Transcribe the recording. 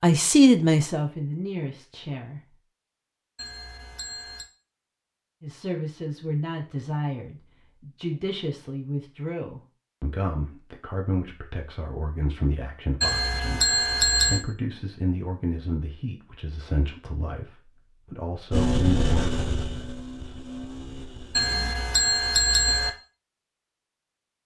I seated myself in the nearest chair. His services were not desired, judiciously withdrew. Gum, the carbon which protects our organs from the action of oxygen and produces in the organism the heat which is essential to life, but also in the organ.